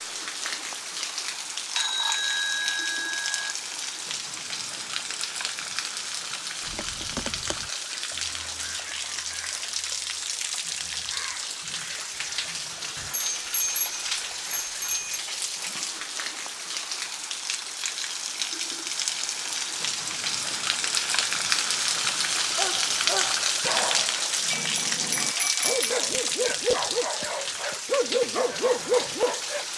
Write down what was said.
(no speech)